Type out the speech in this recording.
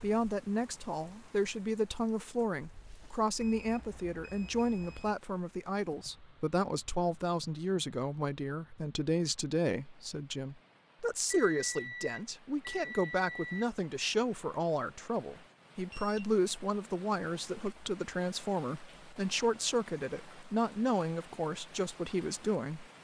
Beyond that next hall, there should be the tongue of flooring, crossing the amphitheater and joining the platform of the idols. But that was 12,000 years ago, my dear, and today's today, said Jim. But seriously, Dent, we can't go back with nothing to show for all our trouble. He pried loose one of the wires that hooked to the transformer and short-circuited it, not knowing, of course, just what he was doing.